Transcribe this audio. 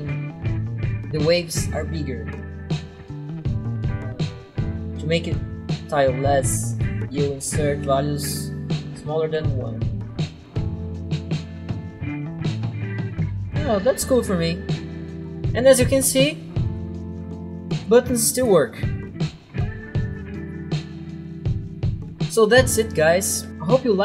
the waves are bigger. To make it tile less, you insert values smaller than 1. Oh, that's cool for me. And as you can see, buttons still work. So that's it, guys. I hope you liked